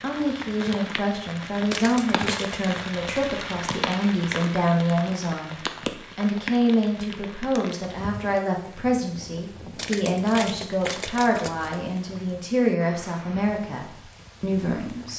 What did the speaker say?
Only to reason in question Farizan had just returned from a trip across the Andes and down the Amazon, and came in to propose that after I left the presidency he and I should go to Paraguay and to the interior of South America. New Vermes.